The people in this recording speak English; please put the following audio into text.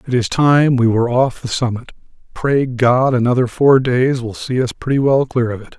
It is time we were off the summit. Pray God another 4 days will see us pretty well clear of it.